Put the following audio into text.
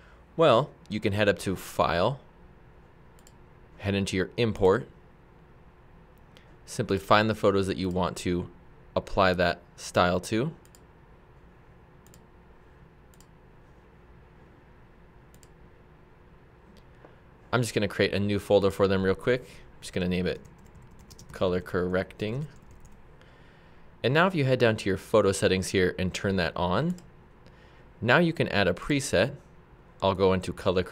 Well, you can head up to File, head into your import, simply find the photos that you want to apply that style to. I'm just going to create a new folder for them real quick. I'm just going to name it color correcting. And now if you head down to your photo settings here and turn that on, now you can add a preset. I'll go into color